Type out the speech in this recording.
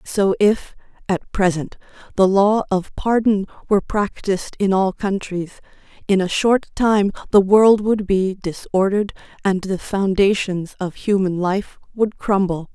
So if, at present, the law of pardon were practiced in all countries, in a short time the world would be disordered and the foundations of human life would crumble.